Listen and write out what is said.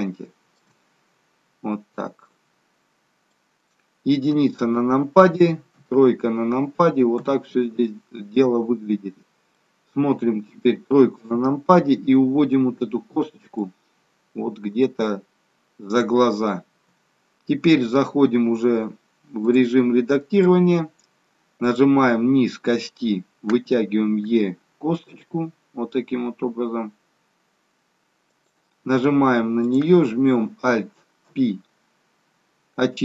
Вот так. Единица на нампаде, тройка на нампаде. Вот так все здесь дело выглядит. Смотрим теперь тройку на нампаде и уводим вот эту косточку вот где-то за глаза. Теперь заходим уже в режим редактирования. Нажимаем низ кости, вытягиваем Е косточку. Вот таким вот образом. Нажимаем на нее, жмем Alt-P.